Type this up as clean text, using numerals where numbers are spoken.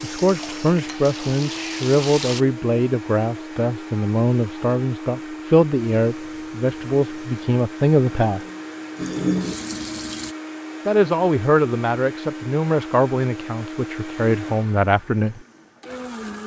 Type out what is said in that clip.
The scorched furnace-breath winds shriveled every blade of grass, dust, and the moan of starving stock filled the air. Vegetables became a thing of the past. That is all we heard of the matter, except the numerous garbling accounts which were carried home that afternoon.